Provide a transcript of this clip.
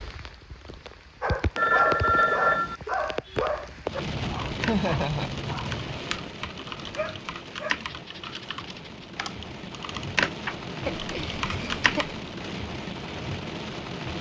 (no speech)